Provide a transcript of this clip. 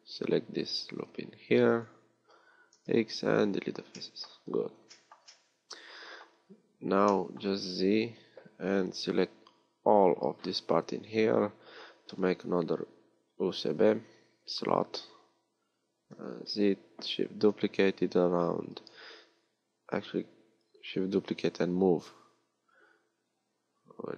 select this loop in here, X, and delete the faces. Good. Now just Z and select all of this part in here to make another USB slot. Z, shift duplicate it around, actually shift duplicate and move